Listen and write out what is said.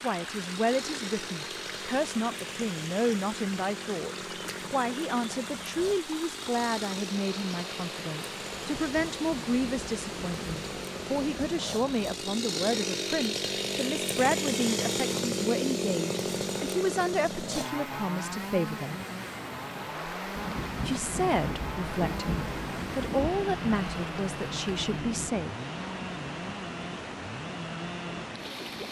Why, it is well it is written, curse not the king, no, not in thy thought. Why, he answered that truly he was glad I had made him my confidant, to prevent more grievous disappointment, for he could assure me upon the word of a prince that Miss Bradwardine's affections were engaged, and he was under a particular promise to favour them. She said, reflecting, that all that mattered was that she should be safe.